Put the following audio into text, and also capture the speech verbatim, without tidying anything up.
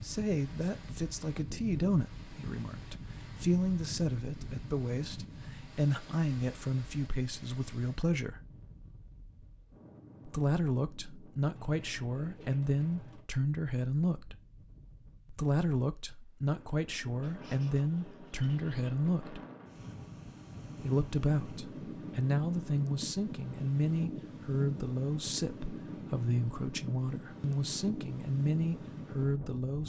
"Say, that fits like a T, don't it?" he remarked, feeling the set of it at the waist, and eyeing it from a few paces with real pleasure. The latter looked, not quite sure, and then turned her head and looked. The latter looked, not quite sure, and then turned her head and looked. He looked about, and now the thing was sinking, and Minnie heard the low sip of the encroaching water. It was sinking, and Minnie heard the low